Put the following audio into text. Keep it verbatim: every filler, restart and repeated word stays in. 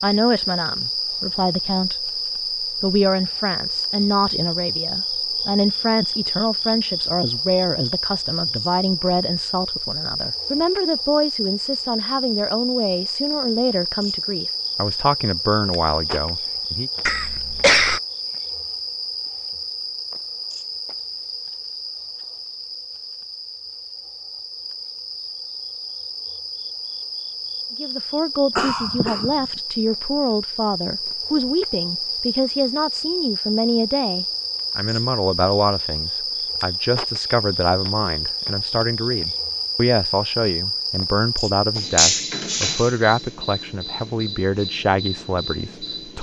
"I know it, madame," replied the Count, "but we are in France, and not in Arabia, and in France eternal friendships are as rare as the custom of dividing bread and salt with one another. Remember that boys who insist on having their own way sooner or later come to grief." I was talking to Byrne a while ago, and he... Give the four gold pieces you have left to your poor old father, who is weeping because he has not seen you for many a day. I'm in a muddle about a lot of things. I've just discovered that I have a mind, and I'm starting to read. Oh yes, I'll show you. And Byrne pulled out of his desk a photographic collection of heavily bearded, shaggy celebrities.